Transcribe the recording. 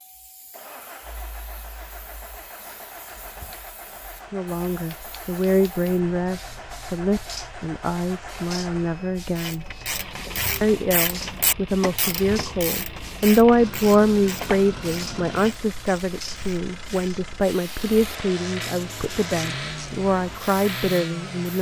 No longer the weary brain rests, the lips and eyes smile never again. Very ill, with a most severe cold, and though I bore me bravely, my aunts discovered it soon, when, despite my piteous pleadings, I was put to bed, where I cried bitterly and would